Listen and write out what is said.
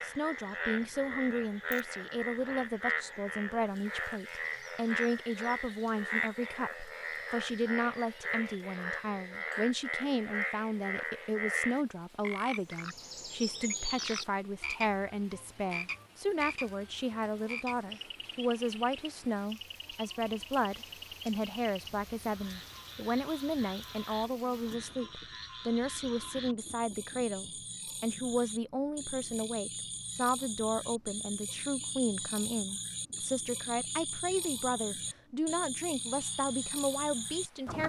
Snowdrop, being so hungry and thirsty, ate a little of the vegetables and bread on each plate, and drank a drop of wine from every cup, for she did not like to empty one entirely. When she came and found that it was Snowdrop, alive again, she stood petrified with terror and despair. Soon afterwards she had a little daughter, who was as white as snow, as red as blood, and had hair as black as ebony. But when it was midnight, and all the world was asleep, the nurse who was sitting beside the cradle, and who was the only person awake, saw the door open and the true queen come in. The sister cried, "I pray thee, brother, do not drink, lest thou become a wild beast and tear